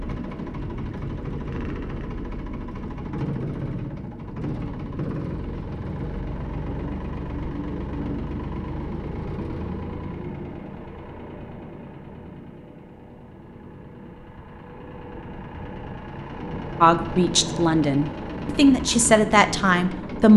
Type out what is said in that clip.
Reached London. Everything that she said at that time, the